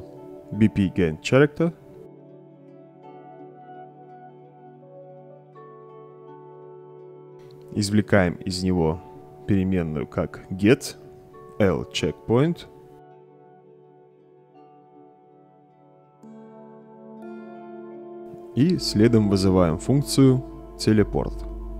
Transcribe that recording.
BP gain character, извлекаем из него переменную как get, L checkpoint, и следом вызываем функцию teleport.